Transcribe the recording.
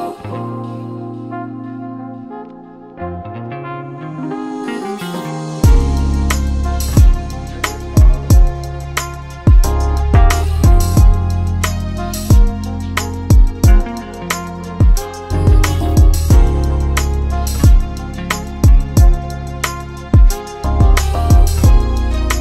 (no speech)